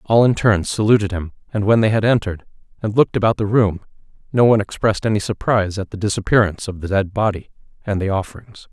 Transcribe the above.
All in turn saluted him, and when they had entered, and looked about the room, no one expressed any surprise at the disappearance of the dead body and the offerings.